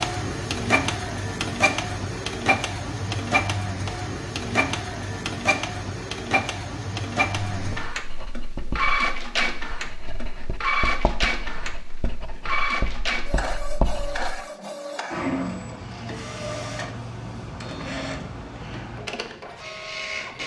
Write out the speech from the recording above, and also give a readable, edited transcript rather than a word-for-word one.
(no speech)